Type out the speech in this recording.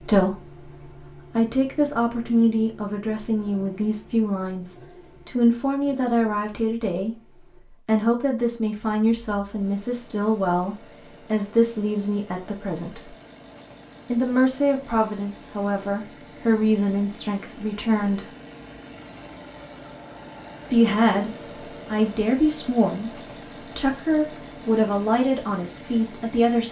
Still, I take this opportunity of addressing you with these few lines, to inform you that I arrived here to day, and hope that this may find yourself and Mrs. Still well, as this leaves me at the present. In the mercy of Providence, however, her reason and strength returned. If you had, I dare be sworn, Tucker would have alighted on his feet at the other